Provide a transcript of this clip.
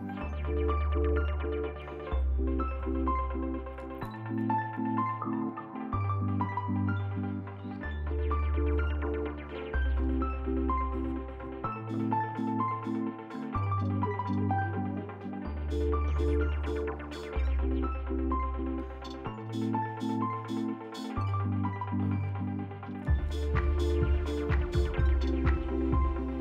(no speech)